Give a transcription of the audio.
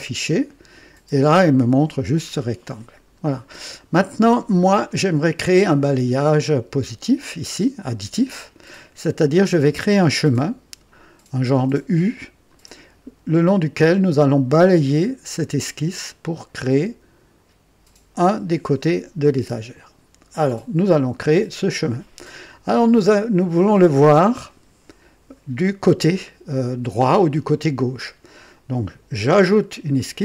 affiché. Et là, il me montre juste ce rectangle. Voilà. Maintenant, moi, j'aimerais créer un balayage positif, ici, additif. C'est-à-dire, je vais créer un chemin, un genre de U, le long duquel nous allons balayer cette esquisse pour créer un des côtés de l'étagère. Alors, nous allons créer ce chemin. Alors, nous voulons le voir du côté droit ou du côté gauche. Donc, j'ajoute une esquisse.